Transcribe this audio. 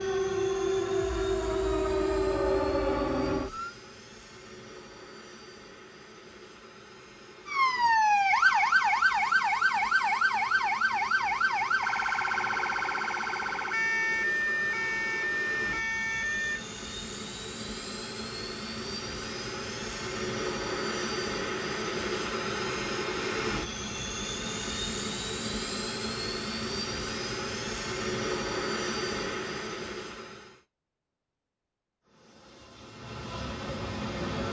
(no speech)